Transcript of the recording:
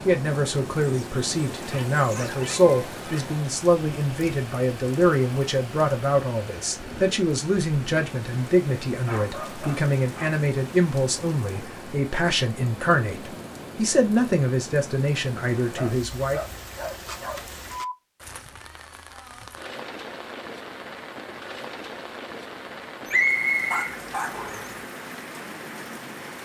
He had never so clearly perceived till now that her soul was being slowly invaded by a delirium which had brought about all this, that she was losing judgment and dignity under it, becoming an animated impulse only, a passion incarnate. He said nothing of his destination either to his wife.